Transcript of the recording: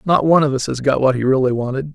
Not one of us has got what he really wanted.